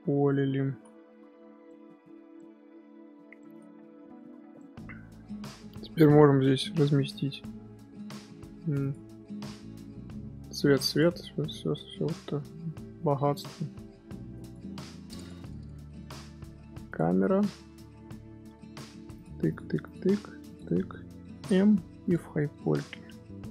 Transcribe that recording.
Уволили. Теперь можем здесь разместить цвет, все это богатство. Камера. Тык, М и в хайпольке.